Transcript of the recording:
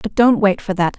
But don't wait for that.